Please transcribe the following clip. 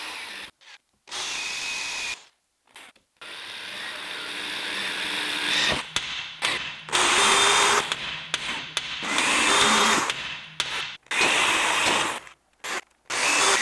(no speech)